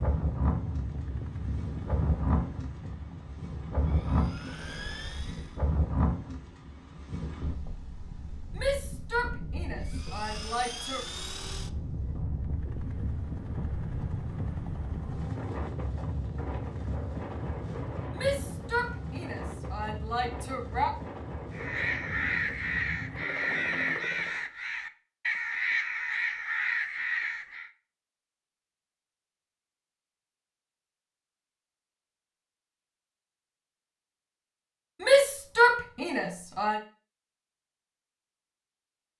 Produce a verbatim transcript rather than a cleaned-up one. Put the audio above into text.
Mister Penis, I'd like to... Mister Penis, I'd like to wrap... Mister Penis, I...